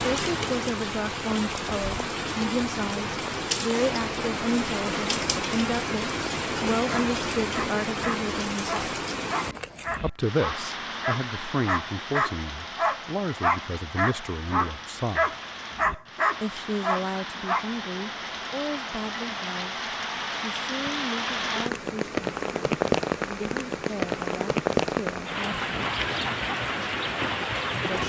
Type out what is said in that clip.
Racing skills are the dark orange color, medium size, very active and intelligent, in-depth look, well understood the art of behaving himself. Up to this, I had refrained from forcing them, largely because of the mystery on the other side. If she is allowed to be hungry, or is badly housed, she soon loses all patience and doesn't care a rap for killing unless she has to. But